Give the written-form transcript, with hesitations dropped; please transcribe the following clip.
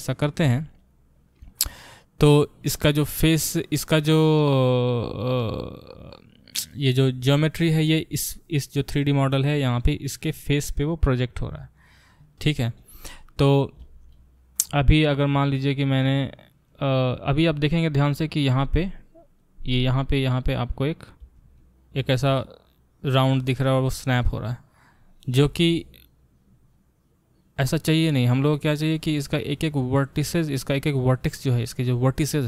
ऐसा करते हैं तो इसका जो फेस, इसका जो ये जो ज्योमेट्री है ये इस जो 3D मॉडल है यहाँ पे इसके फेस पे वो प्रोजेक्ट हो रहा है, ठीक है। तो अभी अगर मान लीजिए कि मैंने अभी आप देखेंगे ध्यान से कि यहाँ पे आपको एक ऐसा राउंड दिख रहा है और वो स्नैप हो रहा है, जो कि ऐसा चाहिए नहीं। हम लोग को क्या चाहिए कि इसका एक एक वर्टिसेस, इसका एक एक वर्टेक्स जो है, इसके जो वर्टिसेस